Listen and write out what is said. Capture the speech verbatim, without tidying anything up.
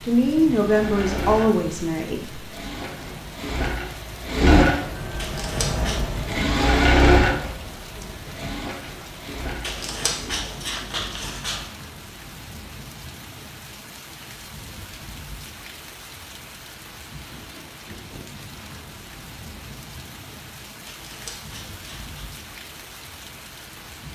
To me, November is always May.